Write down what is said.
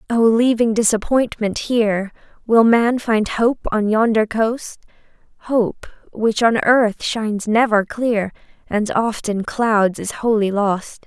Oh, leaving disappointment here, will man find hope on yonder coast? Hope, which on earth shines never clear, and often clouds is wholly lost.